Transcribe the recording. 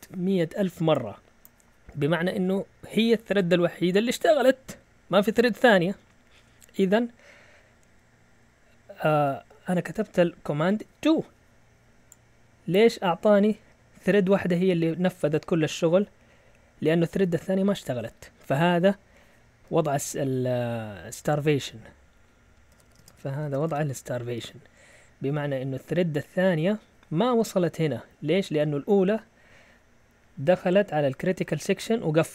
100,000 مرة، بمعنى انه هي الثريد الوحيدة اللي اشتغلت، ما في ثريد ثانية. اذا انا كتبت الكوماند 2، ليش اعطاني ثريد واحدة هي اللي نفذت كل الشغل؟ لانه الثريد الثانية ما اشتغلت، فهذا وضع الستارفيشن، فهذا وضع الستارفيشن، بمعنى انه الثريد الثانية ما وصلت هنا. ليش؟ لانه الاولى دخلت على الكريتيكال سيكشن وقفلت.